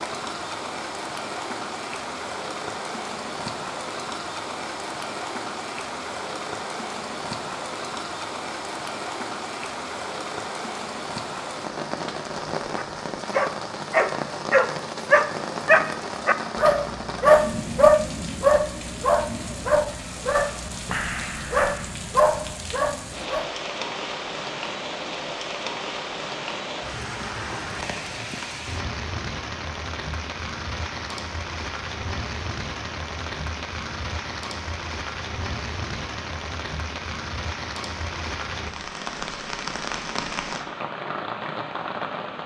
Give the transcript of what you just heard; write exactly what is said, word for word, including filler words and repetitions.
(no speech)